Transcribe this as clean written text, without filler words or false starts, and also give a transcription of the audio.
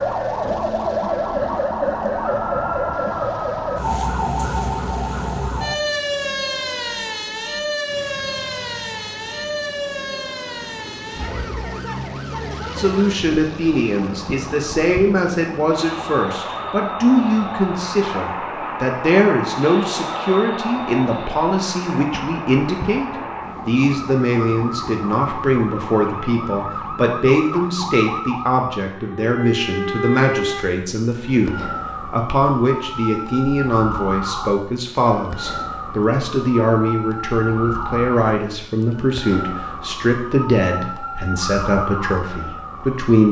Solution, Athenians, is the same as it was at first, but do you consider that there is no security in the policy which we indicate? These the Melians did not bring before the people, but bade them state the object of their mission to the magistrates and the feud, upon which the Athenian envoy spoke as follows. The rest of the army, returning with Clearidas from the pursuit, stripped the dead and set up a trophy. Between